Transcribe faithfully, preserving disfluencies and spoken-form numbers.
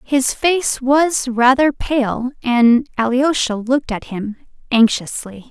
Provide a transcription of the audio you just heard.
His face was rather pale, and Alyosha looked at him anxiously.